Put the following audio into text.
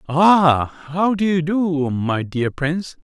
Ah, how do you do, my dear prince?